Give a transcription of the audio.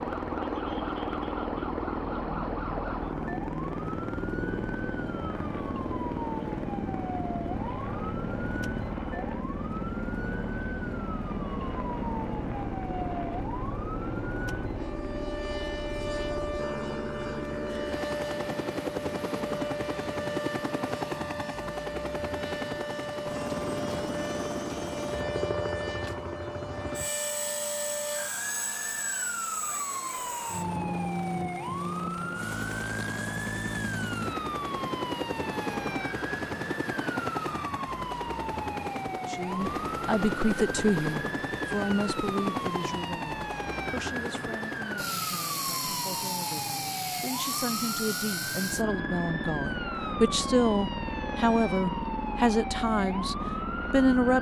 I bequeath it to you, for I most believe it is your right. For she was frantic and melancholy. Then she sunk into a deep and settled melancholy, which still, however, has at times been interrupted